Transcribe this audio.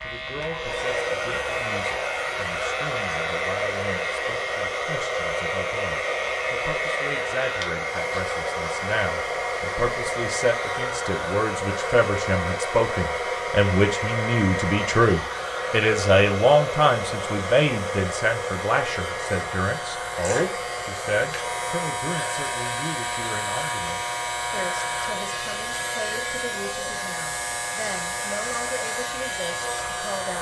The girl possessed the gift of music, and the strings of her violin spoke to the questions of her blood. He purposely exaggerated that restlessness now, and purposely set against it words which Feversham had spoken, and which he knew to be true. "It is a long time since we bathed in Sandford Lasher," said Durrance. "Oh?" she said. Colonel Durrance certainly knew that you were in Omdurman. First, till his tongue was closed to the roof of his mouth. Then, no longer able to resist, he called out,